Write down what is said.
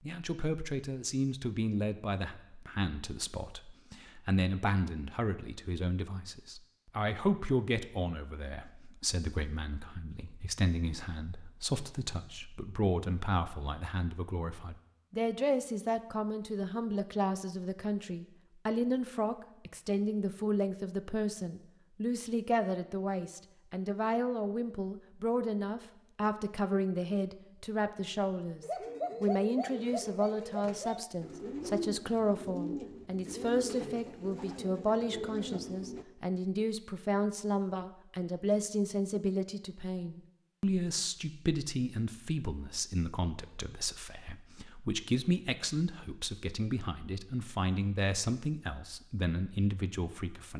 The actual perpetrator seems to have been led by the hand to the spot, and then abandoned hurriedly to his own devices. "I hope you'll get on over there," said the great man kindly, extending his hand, soft to the touch, but broad and powerful like the hand of a glorified. Their dress is that common to the humbler classes of the country, a linen frock extending the full length of the person, loosely gathered at the waist, and a veil or wimple broad enough, after covering the head, to wrap the shoulders. We may introduce a volatile substance, such as chloroform, and its first effect will be to abolish consciousness and induce profound slumber and a blessed insensibility to pain. Peculiar stupidity and feebleness in the conduct of this affair, which gives me excellent hopes of getting behind it and finding there something else than an individual freak of